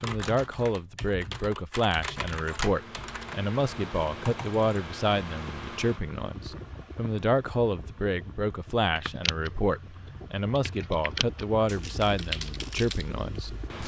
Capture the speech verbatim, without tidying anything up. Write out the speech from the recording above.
From the dark hull of the brig broke a flash and a report, and a musket ball cut the water beside them with a chirping noise. From the dark hull of the brig broke a flash and a report, and a musket ball cut the water beside them with a chirping noise.